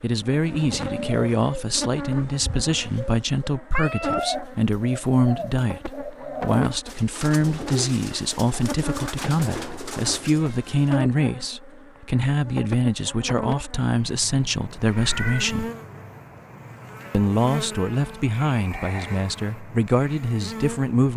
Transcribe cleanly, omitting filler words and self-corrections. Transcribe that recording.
It is very easy to carry off a slight indisposition by gentle purgatives and a reformed diet, whilst confirmed disease is often difficult to combat, as few of the canine race can have the advantages which are oftentimes essential to their restoration. Been lost or left behind by his master, regarded his different movements